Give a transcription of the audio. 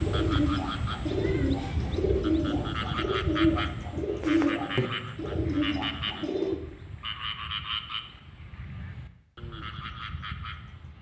(no speech)